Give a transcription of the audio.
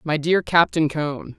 My dear Captain Cone,